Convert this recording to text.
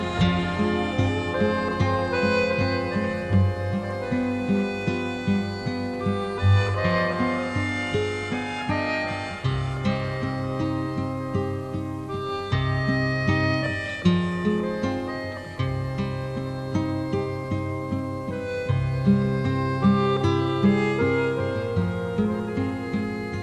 (no speech)